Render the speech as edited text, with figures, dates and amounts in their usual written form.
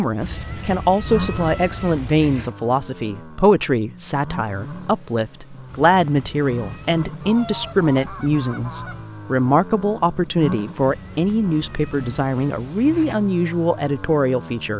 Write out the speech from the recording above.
humorist, can also supply excellent veins of philosophy, poetry, satire, uplift, glad material, and indiscriminate musings. Remarkable opportunity for any newspaper desiring a really unusual editorial feature.